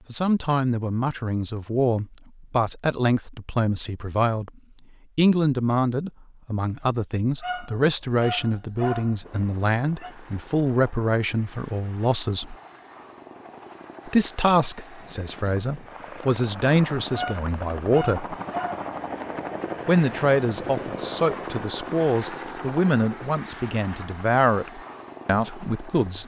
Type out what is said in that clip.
For some time there were mutterings of war, but at length diplomacy prevailed. England demanded, among other things, the restoration of the buildings and the land, and full reparation for all losses. This task, says Fraser, was as dangerous as going by water. When the traders offered soap to the squaws, the women at once began to devour it, out with goods